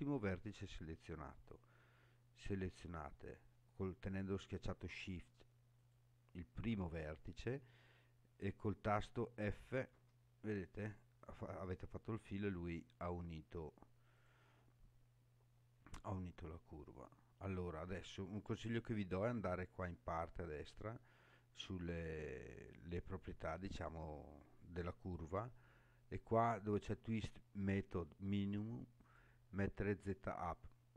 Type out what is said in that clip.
l'ultimo vertice selezionate tenendo schiacciato Shift il primo vertice e col tasto F, vedete, avete fatto il filo e lui ha unito la curva. Allora adesso un consiglio che vi do è andare qua in parte a destra sulle proprietà, diciamo, della curva, e qua dove c'è Twist Method Minimum mettere Z up.